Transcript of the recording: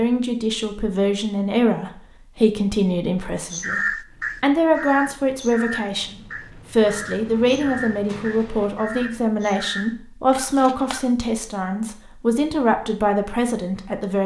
judicial perversion and error, he continued impressively. And there are grounds for its revocation. Firstly, the reading of the medical report of the examination of Smelkoff's intestines was interrupted by the President at the very